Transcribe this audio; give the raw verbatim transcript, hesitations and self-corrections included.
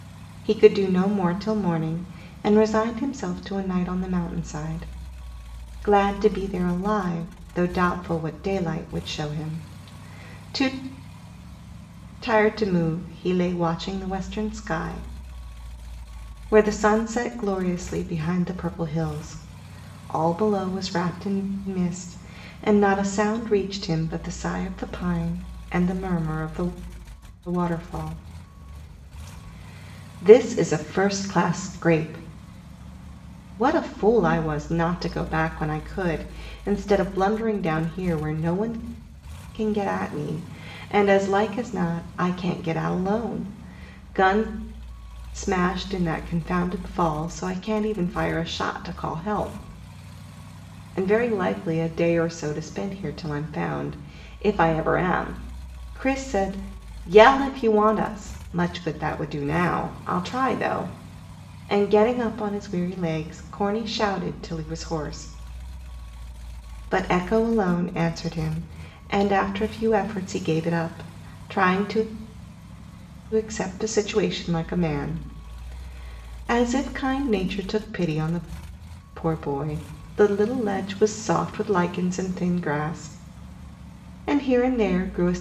He could do no more till morning, and resigned himself to a night on the mountainside, glad to be there alive, though doubtful what daylight would show him. Too tired to move, he lay watching the western sky, where the sun set gloriously behind the purple hills. All below was wrapped in mist, and not a sound reached him but the sigh of the pine and the murmur of the waterfall. "This is a first-class scrape. What a fool I was not to go back when I could, instead of blundering down here where no one can get at me, and as like as not I can't get out alone. Gun smashed in that confounded fall, so I can't even fire a shot to call help. And very likely a day or so to spend here till I'm found, if I ever am. Chris said, 'Yell if you want us.' Much good that would do now. I'll try, though." And getting up on his weary legs, Corny shouted till he was hoarse. But Echo alone answered him, and after a few efforts he gave it up, trying to, to accept the situation like a man, as if kind nature took pity on the poor boy. The little ledge was soft with lichens and thin grass, and here and there grew a